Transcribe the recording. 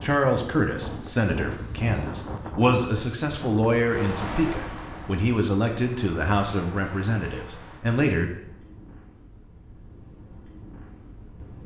Charles Curtis, senator from Kansas, was a successful lawyer in Topeka when he was elected to the House of Representatives, and later